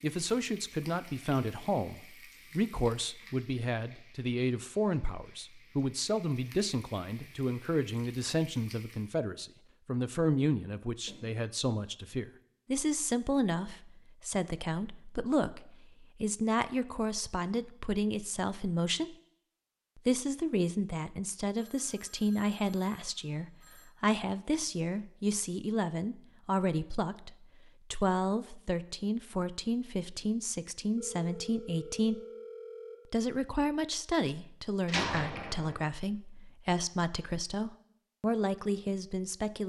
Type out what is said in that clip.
If associates could not be found at home, recourse would be had to the aid of foreign powers, who would seldom be disinclined to encouraging the dissensions of a confederacy from the firm union of which they had so much to fear. "This is simple enough," said the Count, "but look, is not your correspondent putting itself in motion? This is the reason that instead of the 16 I had last year, I have this year, you see, 11, already plucked, 12, 13, 14, 15, 16, 17, 18. "Does it require much study to learn the art of telegraphing?" asked Monte Cristo. "More likely he has been speculating